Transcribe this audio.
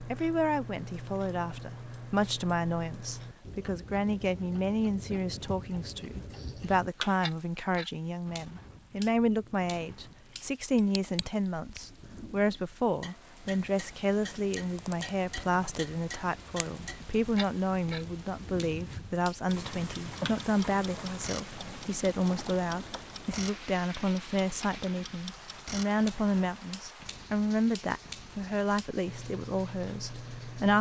Everywhere I went he followed after, much to my annoyance, because Grannie gave me many and serious talkings to about the crime of encouraging young men. It made me look my age, 16 years and 10 months, whereas before, when dressed carelessly and with my hair plastered in a tight coil, people not knowing me would not believe that I was under 20, not done badly for myself, he said almost aloud, as he looked down upon the fair sight beneath me, and round upon the mountains, and remembered that, for her life at least, it was all hers, and